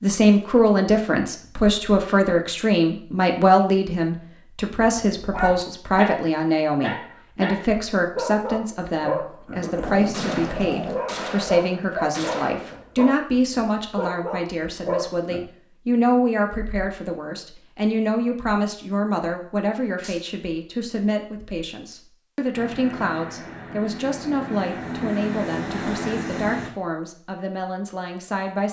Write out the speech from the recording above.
The same cruel indifference, pushed to a further extreme, might well lead him to press his proposals privately on Naomi, and to fix her acceptance of them as the price to be paid for saving her cousin's life. "Do not be so much alarmed, my dear," said Miss Woodley. "You know we are prepared for the worst, and you know you promised your mother, whatever your fate should be, to submit with patience." Through the drifting clouds there was just enough light to enable them to perceive the dark forms of the Millans lying side by